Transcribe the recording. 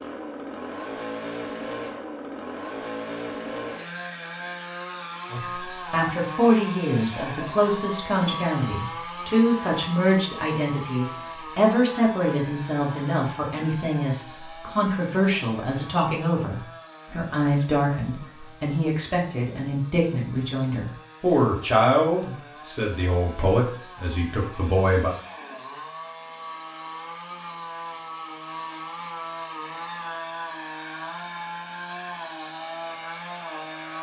After 40 years of the closest conjugality, two such merged identities ever separated themselves enough for anything as controversial as a talking over? Her eyes darkened, and he expected an indignant rejoinder. "Poor child," said the old poet, as he took the boy by